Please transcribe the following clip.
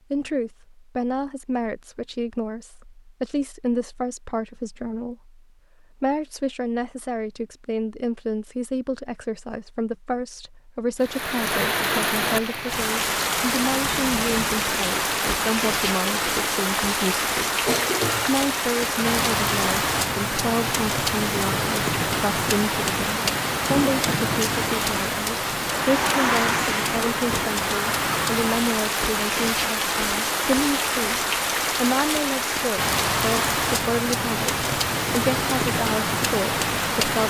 In truth, Bernal has merits which he ignores, at least in this first part of his journal. Merits which are necessary to explain the influence he is able to exercise from the first over such a castle as Mademoiselle de Courtenay in demolishing rooms and towers or somewhat demolished with scenes and beautifully. Now there is no other law than 12 constitutional laws thrust into the game. Sundays of the Papal Society, written in works of the 17th century and the memoirs of the 18th century, believe true. A man may love sport, but prefer the habit, and yet have his hours of sport, but self